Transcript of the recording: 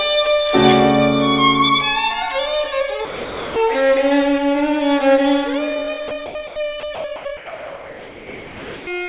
(no speech)